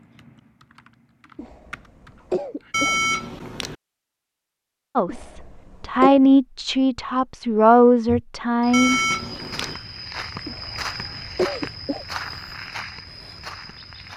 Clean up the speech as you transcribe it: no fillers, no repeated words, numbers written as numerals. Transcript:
Tiny treetops rose or time.